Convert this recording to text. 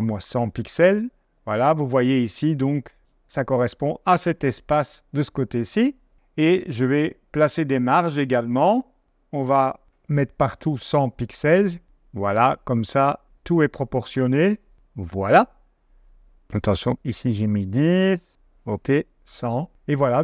moi 100 pixels. Voilà, vous voyez ici, donc ça correspond à cet espace de ce côté-ci. Et je vais placer des marges également. On va mettre partout 100 pixels. Voilà, comme ça, tout est proportionné. Voilà. Attention, ici j'ai mis 10. OK, 100. Et voilà.